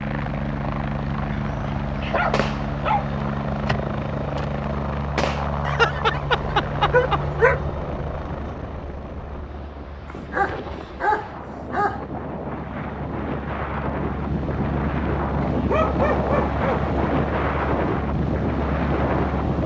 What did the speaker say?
(no speech)